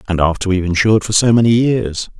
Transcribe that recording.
and after we've insured for so many years.